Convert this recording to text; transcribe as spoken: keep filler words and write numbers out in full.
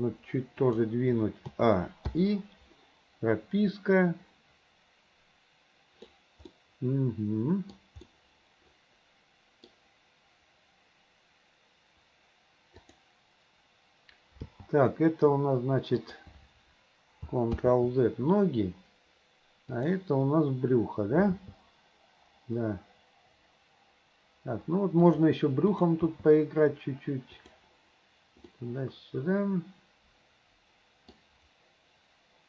Вот чуть тоже двинуть А. И прописка. Угу. Так, это у нас значит контрол зет ноги, а это у нас брюхо, да? Да. Так, ну вот можно еще брюхом тут поиграть чуть-чуть. Туда-сюда.